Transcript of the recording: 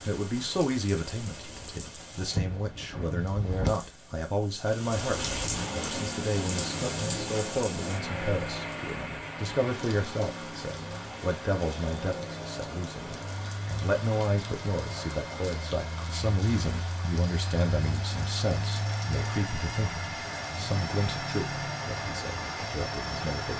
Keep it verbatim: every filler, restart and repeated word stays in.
It would be so easy of attainment, he continued, this name which, whether knowingly or not, I have always had in my heart, ever since the day when the Scotland so filled the gates in Paris, he remembered. Discover for yourself, he said, what devils my devils have set loose in you. Let no eyes but yours see that horrid sight. For some reason, you understand, I mean, some sense, may creep into thinking, some glimpse of truth, what he said, interrupted his meditation.